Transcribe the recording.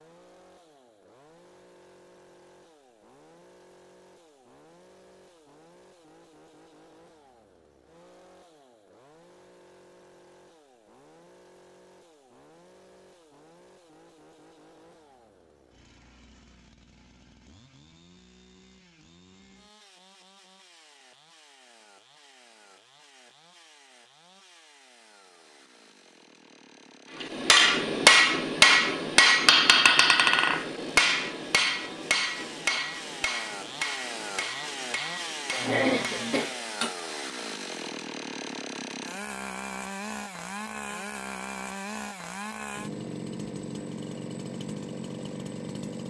(no speech)